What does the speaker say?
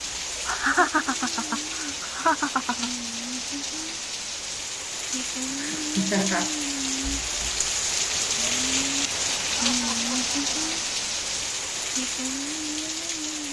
(no speech)